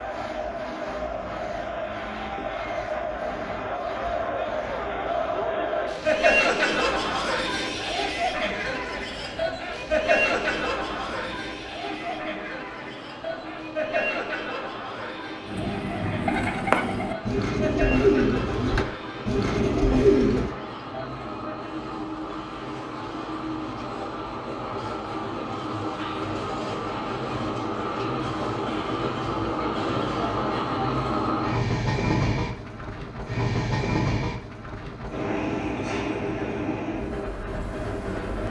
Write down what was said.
(no speech)